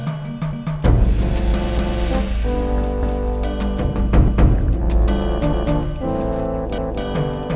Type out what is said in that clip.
(no speech)